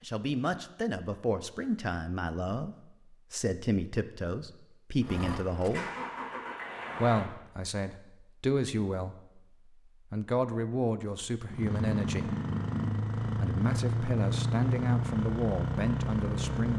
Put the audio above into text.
"Shall be much thinner before springtime, my love," said Timmy Tiptoes, peeping into the hole. "Well," I said, "do as you will, and God reward your superhuman energy." And a massive pillar standing out from the wall bent under the spring